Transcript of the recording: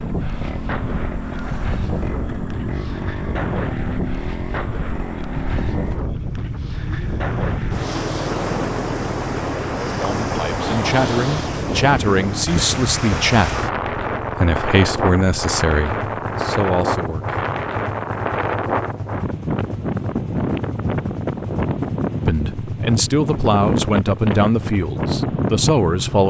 Long pipes and chattering, ceaselessly chatter. And if haste were necessary, so also were. And still the plows went up and down the fields, the sowers followed